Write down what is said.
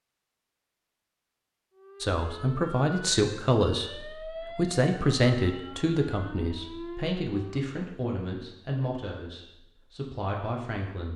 themselves and provided silk colours, which they presented to the companies, painted with different ornaments and mottos supplied by Franklin.